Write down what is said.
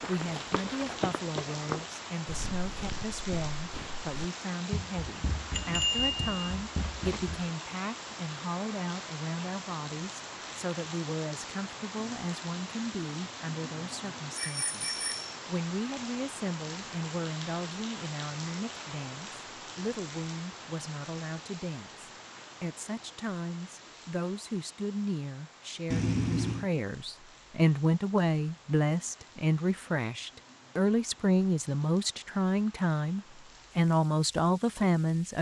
We had plenty of buffalo robes, and the snow kept us warm, but we found it heavy. After a time, it became packed and hollowed out around our bodies so that we were as comfortable as one can be under those circumstances. When we had reassembled and were indulging in our mimic dance, Little Wound was not allowed to dance. At such times, those who stood near shared in his prayers and went away blessed and refreshed. Early spring is the most trying time, and almost all the famines